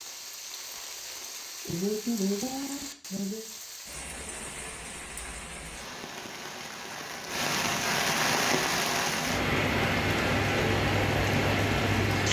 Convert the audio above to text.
(no speech)